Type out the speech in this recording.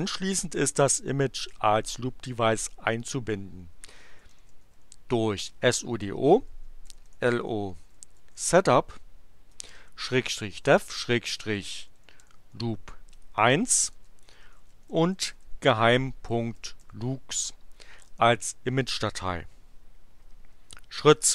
Anschließend ist das Image als Loop-Device einzubinden. Durch sudo lo setup /dev loop 1 und geheim.looks als Image-Datei. Schritt